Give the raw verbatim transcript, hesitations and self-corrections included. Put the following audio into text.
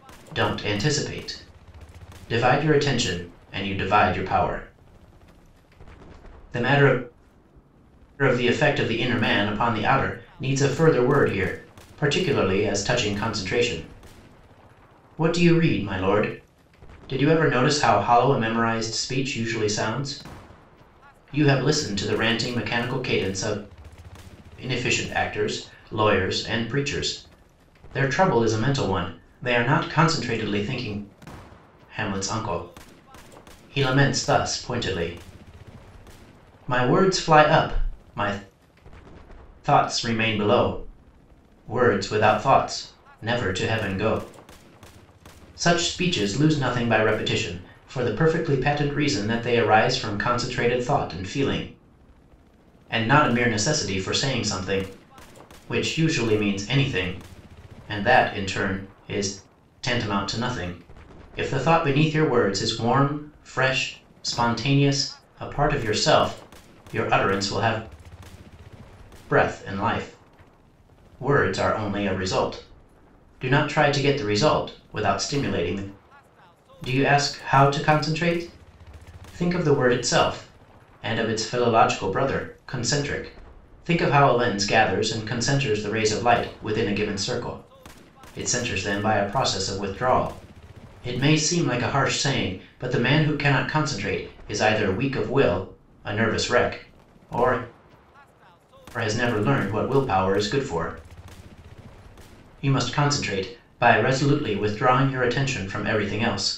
Don't anticipate. Divide your attention, and you divide your power. The matter of, of the effect of the inner man upon the outer needs a further word here, particularly as touching concentration. What do you read, my lord? Did you ever notice how hollow a memorized speech usually sounds? You have listened to the ranting mechanical cadence of inefficient actors, lawyers, and preachers. Their trouble is a mental one. They are not concentratedly thinking Hamlet's uncle. He laments thus, pointedly. My words fly up, my th thoughts remain below. Words without thoughts, never to heaven go. Such speeches lose nothing by repetition, for the perfectly patent reason that they arise from concentrated thought and feeling, and not a mere necessity for saying something, which usually means anything, and that, in turn, is tantamount to nothing. If the thought beneath your words is warm, fresh, spontaneous, a part of yourself, your utterance will have breath and life. Words are only a result. Do not try to get the result without stimulating them. Do you ask how to concentrate? Think of the word itself, and of its philological brother, concentric. Think of how a lens gathers and concenters the rays of light within a given circle. It centers them by a process of withdrawal. It may seem like a harsh saying, but the man who cannot concentrate is either weak of will, a nervous wreck, or, or has never learned what willpower is good for. You must concentrate by resolutely withdrawing your attention from everything else.